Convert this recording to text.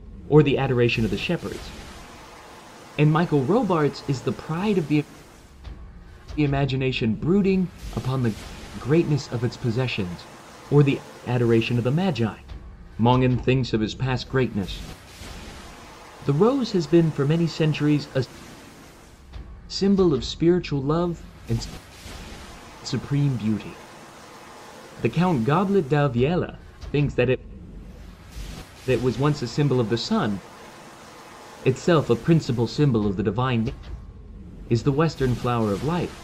or the adoration of the shepherds. And Michael Robartes is the pride of the imagination brooding upon the greatness of its possessions, or the adoration of the Magi. Mongan thinks of his past greatness. The rose has been for many centuries a symbol of spiritual love and supreme beauty. The Count Goblet da Viela thinks that it was once a symbol of the sun, itself a principal symbol of the divine, is the western flower of life.